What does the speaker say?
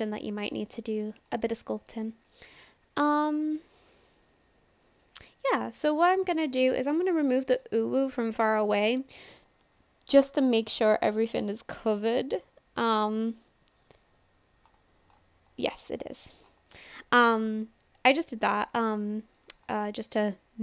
that you might need to do a bit of sculpting. Yeah, so what I'm going to do is I'm going to remove the uwu from far away just to make sure everything is covered. Yes, it is. I just did that just to